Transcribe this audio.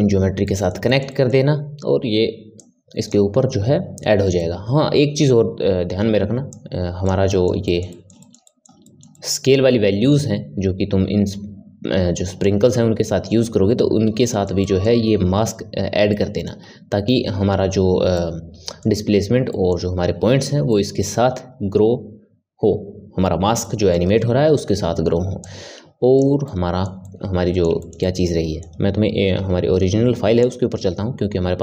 Geometry के साथ connect कर देना और ये इसके ऊपर जो है ऐड हो जाएगा। हाँ, एक चीज़ और ध्यान में रखना, हमारा जो ये स्केल वाली वैल्यूज़ हैं जो कि तुम इन जो स्प्रिंकल्स हैं उनके साथ यूज़ करोगे तो उनके साथ भी जो है ये मास्क ऐड कर देना, ताकि हमारा जो डिस्प्लेसमेंट और जो हमारे पॉइंट्स हैं वो इसके साथ ग्रो हो, हमारा मास्क जो एनिमेट हो रहा है उसके साथ ग्रो हो। और हमारी जो क्या चीज़ रही है, मैं तुम्हें हमारी ओरिजिनल फाइल है उसके ऊपर चलता हूँ, क्योंकि हमारे